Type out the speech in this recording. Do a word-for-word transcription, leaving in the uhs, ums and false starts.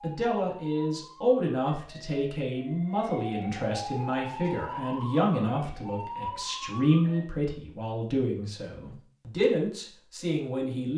Adela is old enough to take a motherly interest in my figure, and young enough to look extremely pretty while doing so. Didn't, seeing when he